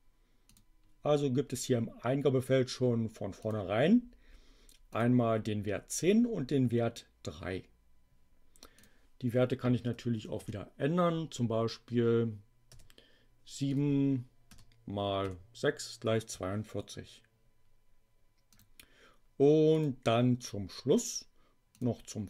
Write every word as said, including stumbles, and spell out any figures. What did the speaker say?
Also gibt es hier im Eingabefeld schon von vornherein einmal den Wert zehn und den Wert drei. Die Werte kann ich natürlich auch wieder ändern, zum Beispiel sieben mal sechs gleich zweiundvierzig. Und dann zum Schluss noch zum